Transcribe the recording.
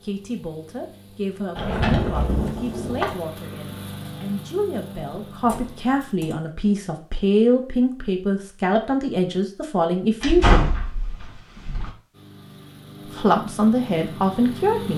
Katie Bolter gave her a paper cup to keep slate water in, and Julia Bell copied carefully on a piece of pale pink paper scalloped on the edges the following effusion. Flumps on the head often cured me.